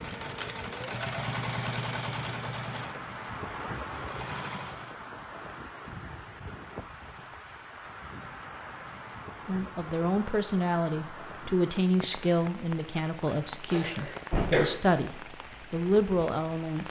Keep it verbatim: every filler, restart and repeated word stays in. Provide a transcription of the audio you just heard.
of their own personality to attaining skill in mechanical execution. For the study, the liberal element